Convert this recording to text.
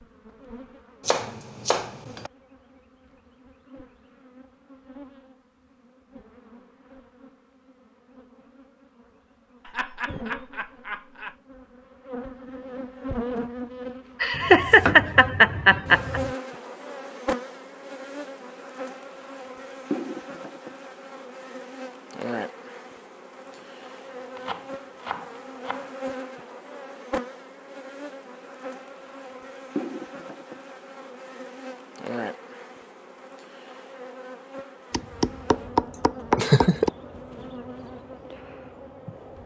Alright. Alright.